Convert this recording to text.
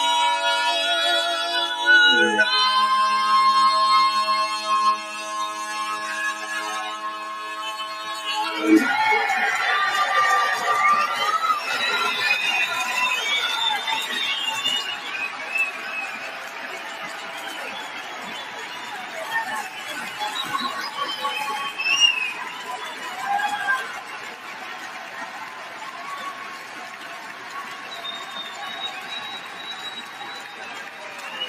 (no speech)